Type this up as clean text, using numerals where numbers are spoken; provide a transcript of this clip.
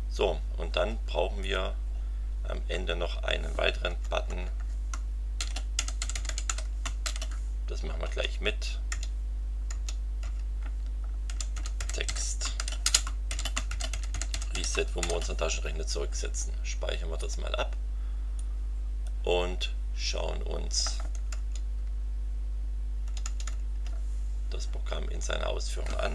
So, und dann brauchen wir am Ende noch einen weiteren Button. Das machen wir gleich mit. Text. Reset, wo wir unseren Taschenrechner zurücksetzen. Speichern wir das mal ab und schauen uns das Programm in seiner Ausführung an.